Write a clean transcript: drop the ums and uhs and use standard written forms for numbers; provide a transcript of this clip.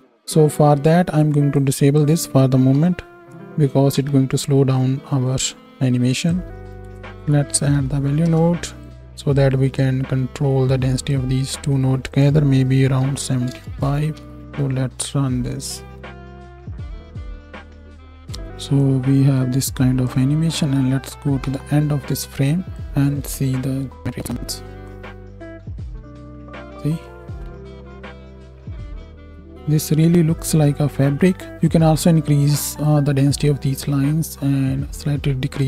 So for that I'm going to disable this for the moment because it's going to slow down our animation. Let's add the value node so that we can control the density of these two nodes together, maybe around 75. So let's run this. So we have this kind of animation, and let's go to the end of this frame and see the variations. See, this really looks like a fabric. You can also increase the density of these lines and slightly decrease